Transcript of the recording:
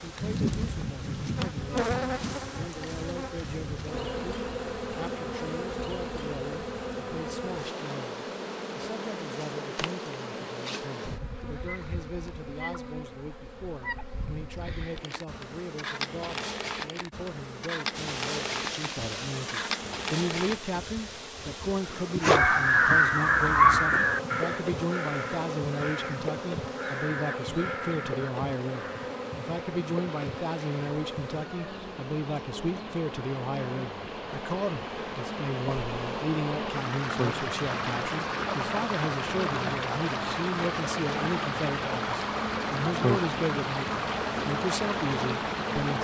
Okay, with you for about 5 years, ran the railroad bridge over Battle Creek, captured trains, tore up the railroad, and played smash to the enemy. The subject was rather acquainted with the guy, Tony, for during his visit to the Osbornes the week before, when he tried to make himself agreeable to the daughter, the lady told him in very plain words what she thought of Nancy. Can you believe, Captain, that Corinth could be left and that Paul's not great with Suffolk? If I could be joined by 1,000 when I reach Kentucky, I'll bathe like a sweet clear to the Ohio River. If I could be joined by 1,000 when I reach Kentucky, I'll bathe like a sweet clear to the Ohio River. I called him, explained one of the men, leading up Calhoun's horse which he had captured. His father has assured me he has neither seen nor concealed any Confederate officer, and his word is good with me. Make yourself easy. Bennington